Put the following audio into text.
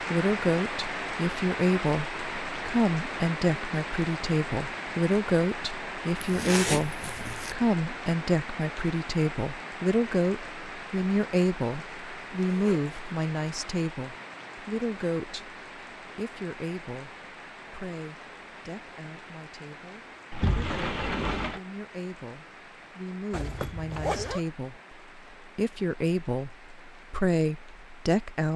Little goat, if you're able, come and deck my pretty table. Little goat, if you're able, come and deck my pretty table. Little goat, when you're able, remove my nice table. Little goat, if you're able, pray, deck out my table. Little goat, when you're able, remove my nice table. If you're able, pray, deck out